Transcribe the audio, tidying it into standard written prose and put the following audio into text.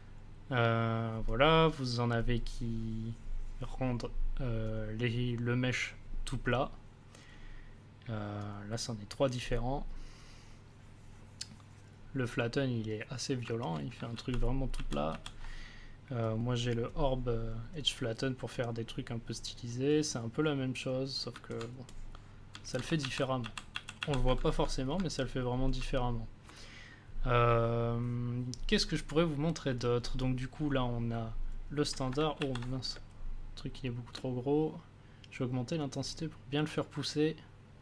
Voilà, vous en avez qui rendent le mesh tout plat. Là, c'en est 3 différents. Le flatten, il est assez violent, il fait un truc vraiment tout plat. Moi, j'ai le orb edge flatten pour faire des trucs un peu stylisés. C'est un peu la même chose, sauf que bon, ça le fait différemment. On le voit pas forcément, mais ça le fait vraiment différemment. Qu'est-ce que je pourrais vous montrer d'autre? Donc du coup, là, on a le standard. Oh mince, le truc il est beaucoup trop gros. Je vais augmenter l'intensité pour bien le faire pousser.